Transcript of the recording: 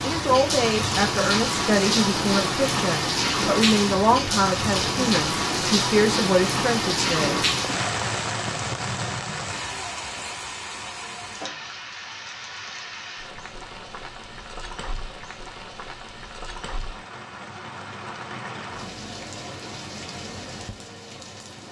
In his old age, after earnest study, he became a Christian, but remained a long time a catechumen, who fears of what his friends would say.